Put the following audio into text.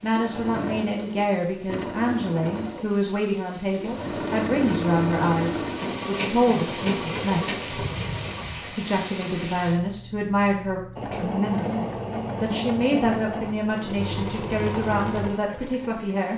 Manners would not mean Aunt Gare because Angele, who was waiting on table, had rings round her eyes, with the mold of sleepless nights, ejaculated the violinist, who admired her tremendously. That she made that up in the imagination to gaze around under that pretty fluffy hair.